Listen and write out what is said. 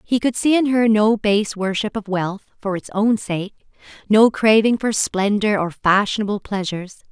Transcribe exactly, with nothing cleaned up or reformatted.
He could see in her no base worship of wealth for its own sake, no craving for splendor or fashionable pleasures.